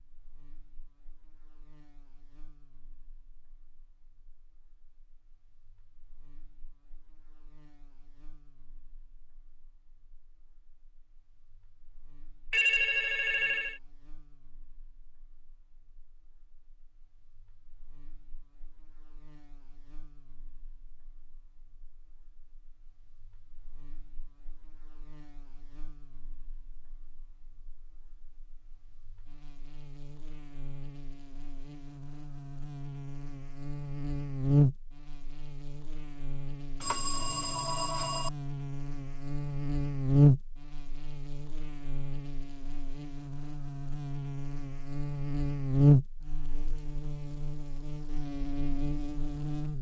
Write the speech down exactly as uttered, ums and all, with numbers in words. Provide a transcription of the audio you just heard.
(no speech)